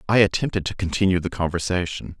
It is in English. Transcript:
I attempted to continue the conversation.